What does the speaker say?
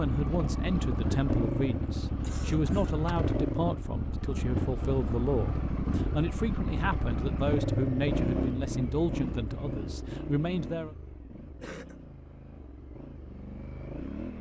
woman had once entered the temple of Venus, she was not allowed to depart from it till she had fulfilled the law, and it frequently happened that those to whom nature had been less indulgent than to others remained there